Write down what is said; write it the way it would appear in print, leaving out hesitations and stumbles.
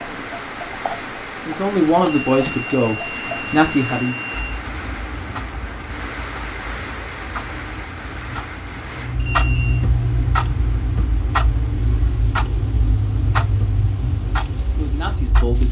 If only one of the boys could go. Natty hadn't. It was Natty's ball